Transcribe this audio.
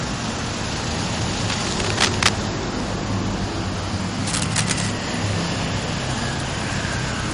(no speech)